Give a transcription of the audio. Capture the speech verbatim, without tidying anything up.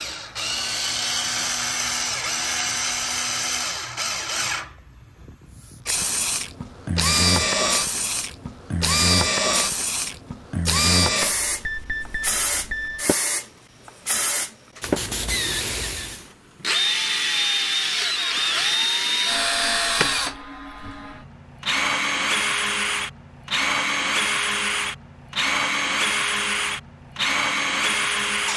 (no speech)